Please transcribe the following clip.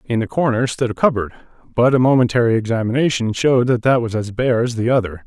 In the corner stood a cupboard, but a momentary examination showed that that was as bare as the other.